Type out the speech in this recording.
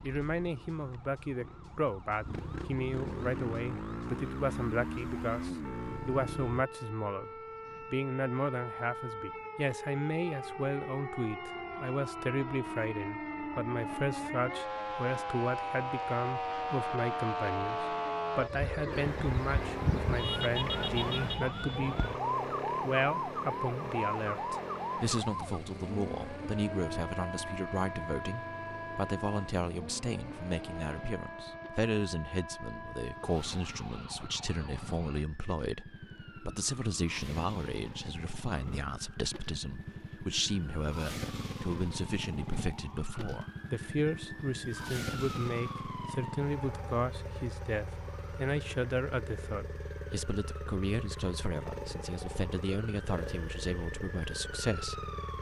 It reminded him of Blacky the Crow, but he knew right away that it wasn't Blacky because it was so much smaller, being not more than half as big. Yes, I may as well own to it. I was terribly frightened, but my first thoughts were as to what had become of my companions. But I had been too much with my friend Jimmy not to be well upon the alert. This is not the fault of the law. The Negroes have an undisputed right to voting, but they voluntarily abstain from making their appearance. Feathers and headsmen were the coarse instruments which tyranny formerly employed, but the civilization of our age has refined the arts of despotism, which seemed, however, to have been sufficiently perfected before. The fierce resistance would make certainly would cause his death, and I shudder at the thought. His political career is closed forever, since he has offended the only authority which is able to promote his success.